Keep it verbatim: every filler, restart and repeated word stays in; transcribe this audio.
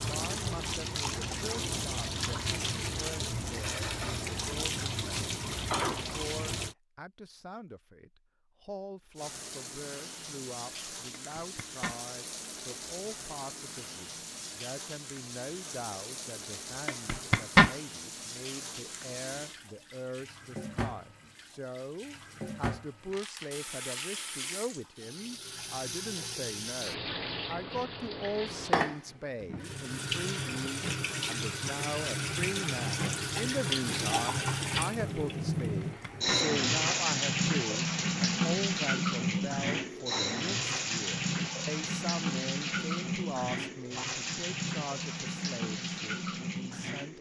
God must have been the first God that was first there. For at the sound of it, whole flocks of birds flew up with loud cries from all parts of the wood. There can be no doubt that the hands that made it made the air, the earth, the sky. So, as the poor slave had a wish to go with him, I didn't say no. I got to All Saints Bay in three weeks and was now a free man. In the meantime, I had bought a slave, so now I had built a whole bunch of bell for the next year. And some men came to ask me to take charge of the slave ship to be sent